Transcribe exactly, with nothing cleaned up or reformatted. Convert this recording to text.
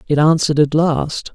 it answered at last.